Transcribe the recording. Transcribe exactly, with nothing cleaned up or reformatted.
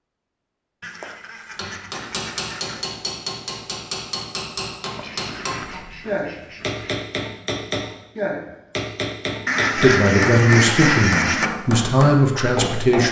Gel. Gel. By the Governor speaking, whose time of transportation